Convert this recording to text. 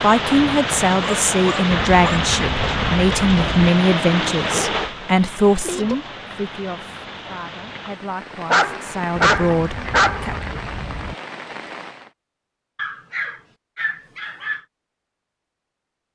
Viking had sailed the sea in a dragon ship, meeting with many adventures, and Thorstein, Frithjof's father, had likewise sailed abroad.